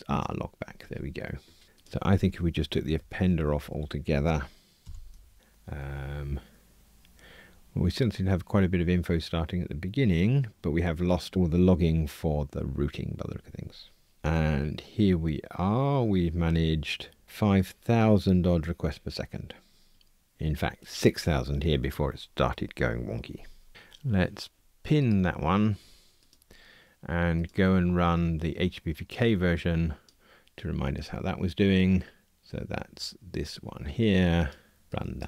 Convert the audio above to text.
lockback. There we go. So I think if we just took the appender off altogether, well, we certainly have quite a bit of info starting at the beginning, but we have lost all the logging for the routing by the look of things. And here we are. We've managed 5,000 odd requests per second. In fact, 6,000 here before it started going wonky. Let's pin that one and go and run the HTTPK version to remind us how that was doing. So that's this one here. Run